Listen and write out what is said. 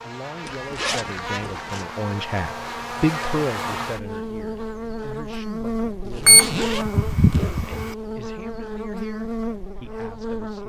A long yellow feather dangled from an orange hat. Big pearls were set in her ears, and her shoe buckle glittered. Is Hamden near here? He asked of a